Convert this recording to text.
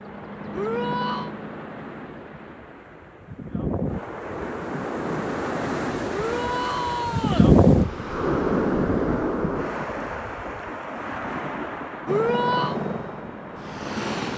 (no speech)